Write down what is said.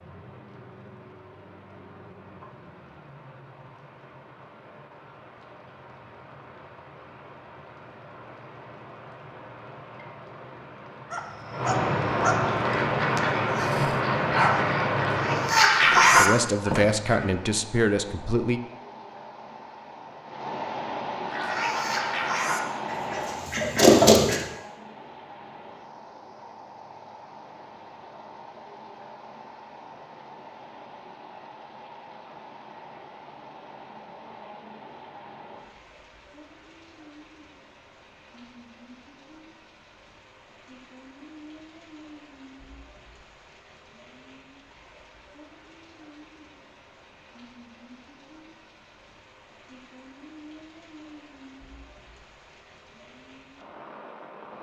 The rest of the vast continent disappeared as completely.